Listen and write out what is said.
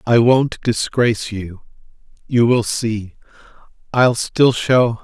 I won't disgrace you. You will see. I'll still show